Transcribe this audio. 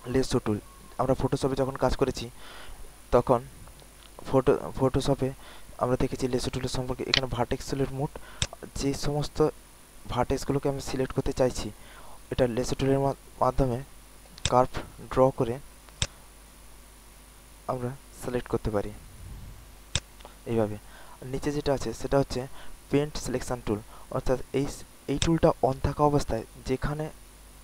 Lasso টুল। আমরা ফটোশপে যখন কাজ করেছি তখন ফটোশপে আমরা দেখেছি লেসো টুলের সম্পর্কে। এখানে ভার্টেক্স টুলের মোড, যে সমস্ত ভার্টেক্সগুলোকে আমি সিলেক্ট করতে চাইছি এটা লেসো টুলের মাধ্যমে কার্ভ ড্র করে আমরা সিলেক্ট করতে পারি এইভাবে। নিচে যেটা আছে সেটা হচ্ছে পেন্ট সিলেকশন টুল, অর্থাৎ এই টুলটা অন থাকা অবস্থায় যেখানে